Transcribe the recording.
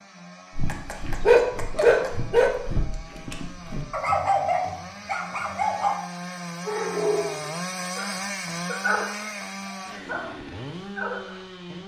(no speech)